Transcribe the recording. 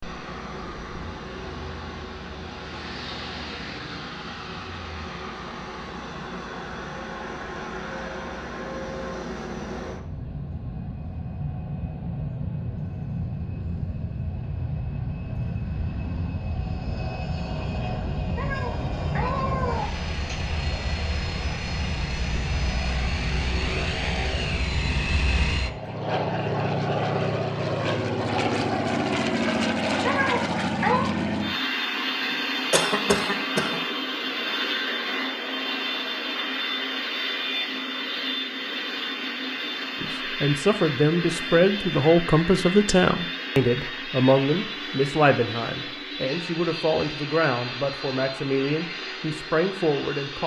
and suffered them to spread through the whole compass of the town. Among them Miss Liebenheim, and she would have fallen to the ground but for Maximilian, who sprang forward and caught